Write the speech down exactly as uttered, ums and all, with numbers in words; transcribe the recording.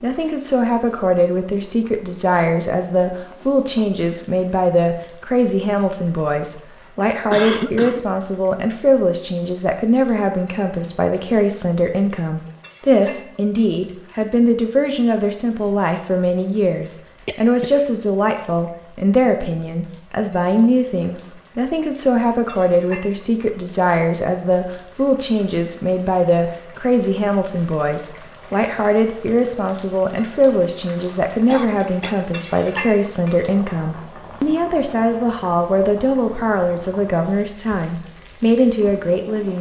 Nothing could so have accorded with their secret desires as the fool changes made by the crazy Hamilton boys, light-hearted, irresponsible, and frivolous changes that could never have been compassed by the Careys' slender income. This, indeed, had been the diversion of their simple life for many years, and was just as delightful, in their opinion, as buying new things. Nothing could so have accorded with their secret desires as the fool changes made by the crazy Hamilton boys, light-hearted, irresponsible, and frivolous changes that could never have been compassed by the Careys' slender income. On the other side of the hall were the double parlors of the governor's time, made into a great living